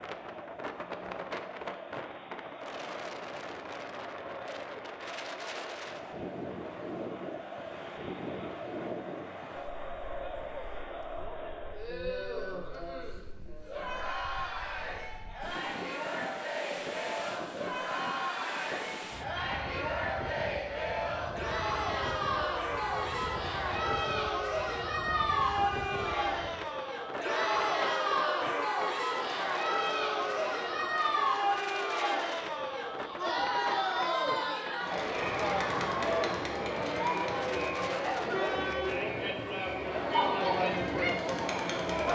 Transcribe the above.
(no speech)